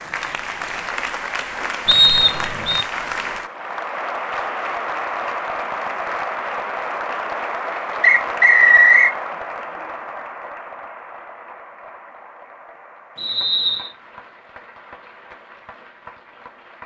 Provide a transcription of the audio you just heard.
(no speech)